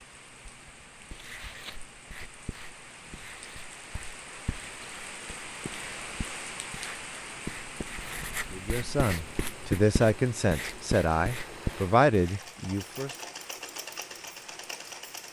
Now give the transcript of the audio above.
Your son. To this I consent, said I, provided you first...